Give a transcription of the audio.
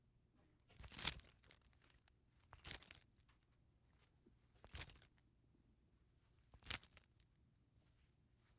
(no speech)